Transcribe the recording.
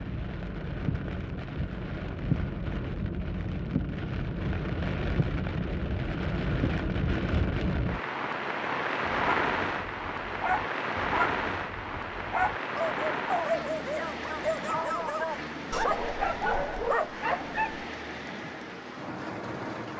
(no speech)